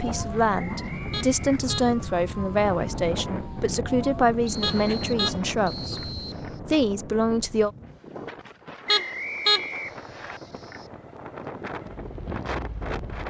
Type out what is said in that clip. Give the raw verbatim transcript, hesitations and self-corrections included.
piece of land, distant a stone's throw from the railway station, but secluded by reason of many trees and shrubs. These, belonging to the old